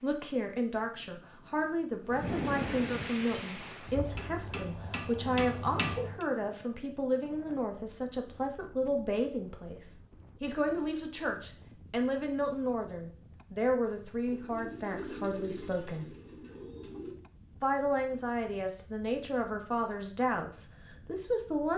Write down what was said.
Look here, in Darkshire, hardly the breadth of my finger from Milton, is Heston, which I have often heard of from people living in the north as such a pleasant little bathing place. He's going to leave the church and live in Milton Northern. There were the 3 hard facts hardly spoken. Vital anxiety as to the nature of her father's doubts. This was the one